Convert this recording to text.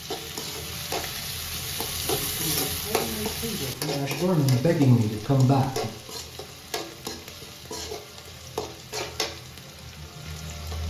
Ashburn is begging me to come back.